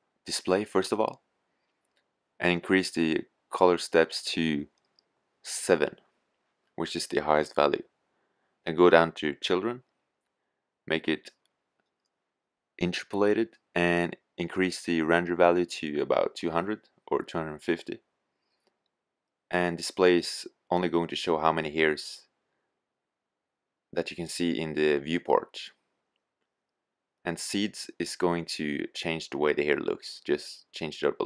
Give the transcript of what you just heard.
display first of all, and increase the color steps to 7, which is the highest value, and go down to children, make it interpolated, and increase the render value to about 200 or 250, and display is only going to show how many hairs that you can see in the viewport, and seeds is going to change the way the hair looks, just change it up a